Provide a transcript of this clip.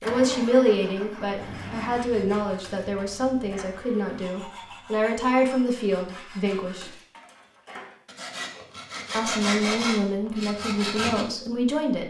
It was humiliating, but I had to acknowledge that there were some things I could not do, and I retired from the field, vanquished. Us men and women connected with the Mills, and we joined it.